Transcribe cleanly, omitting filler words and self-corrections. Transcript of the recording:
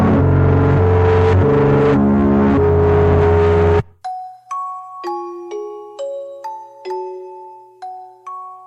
(no speech)